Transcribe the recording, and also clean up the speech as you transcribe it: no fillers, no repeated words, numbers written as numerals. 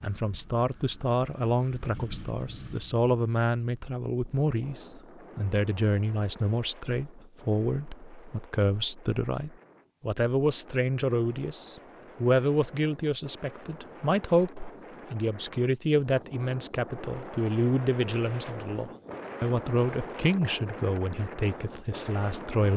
And from star to star along the track of stars, the soul of a man may travel with more ease, and there the journey lies no more straight forward, but curves to the right. Whatever was strange or odious, whoever was guilty or suspected, might hope, in the obscurity of that immense capital, to elude the vigilance of the law. By what road a king should go when he taketh his last royal